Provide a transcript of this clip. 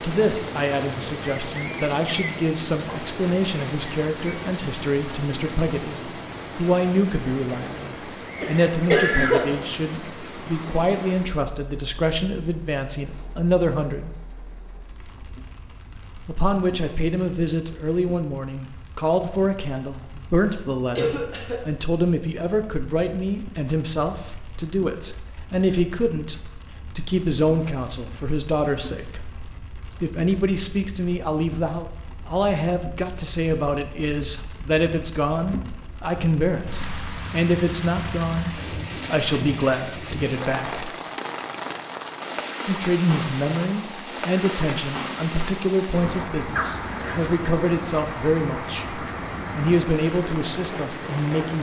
To this I added the suggestion that I should give some explanation of his character and history to Mr. Peggotty, who I knew could be relied on, and that to Mr. Peggotty should be quietly entrusted the discretion of advancing another 100. Upon which I paid him a visit early one morning, called for a candle, burnt the letter, and told him if he ever could write me and himself to do it, and if he couldn't, to keep his own counsel for his daughter's sake. If anybody speaks to me, I'll leave the house. All I have got to say about it is that if it's gone, I can bear it, and if it's not gone, I shall be glad to get it back. Concentrating his memory and attention on particular points of business has recovered itself very much, and he has been able to assist us in making